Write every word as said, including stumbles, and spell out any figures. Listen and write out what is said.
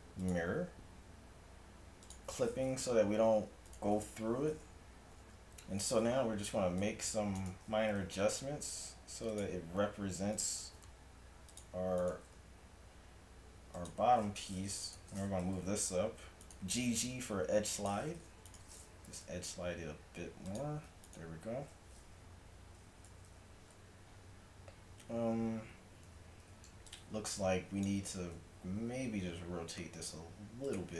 mirror clipping so that we don't go through it. And so now we're just going to make some minor adjustments so that it represents our our bottom piece. And we're going to move this up. G G for edge slide. Just edge slide it a bit more. There we go. Um, looks like we need to maybe just rotate this a little bit.